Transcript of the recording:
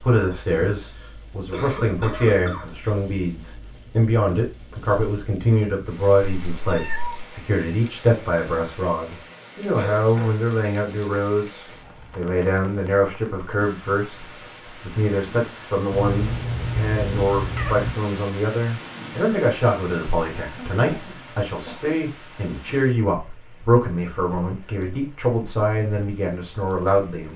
foot of the stairs was a rustling portiere of strung beads, and beyond it, the carpet was continued up the broad, even flight, secured at each step by a brass rod. You know how, when they're laying out new roads, they lay down the narrow strip of curb first, with neither steps on the one hand nor flagstones on the other? I don't think I shall go to the Polytechnic tonight. I shall stay and cheer you up. Broken me for a moment, gave a deep troubled sigh, and then began to snore loudly.